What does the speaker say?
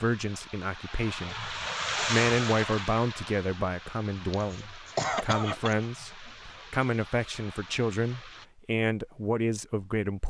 divergence in occupation. Man and wife are bound together by a common dwelling, common friends, common affection for children, and what is of great importance,